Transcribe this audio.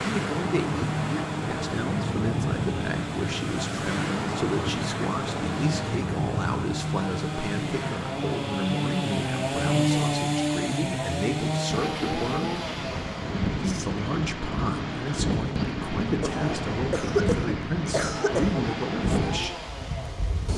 Hey, boy, baby. It's Nels from inside the bag where she was trimmed so that she squashed the yeast cake all out as flat as a pancake on a cold winter morning when you have brown sausage gravy and maple syrup to burn. This is a large pot, and it's going to be quite a task to roll for the Prince, even the goldfish.